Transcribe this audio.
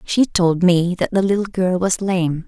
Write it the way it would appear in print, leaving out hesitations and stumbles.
She told me that the little girl was lame.